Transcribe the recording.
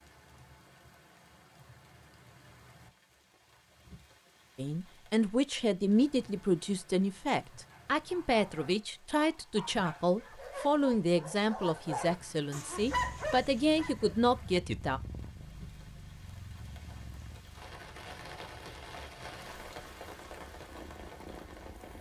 and which had immediately produced an effect. Akim Petrovich tried to chuckle, following the example of His Excellency, but again he could not get it up.